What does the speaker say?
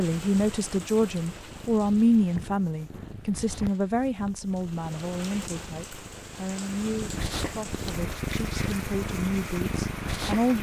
He noticed a Georgian or Armenian family, consisting of a very handsome old man of Oriental type, wearing a new cloth-covered sheepskin coat and new boots, an old